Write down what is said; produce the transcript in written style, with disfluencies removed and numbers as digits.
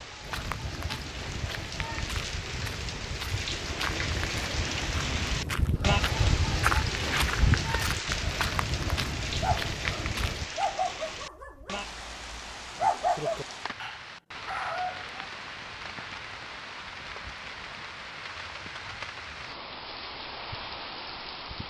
(no speech)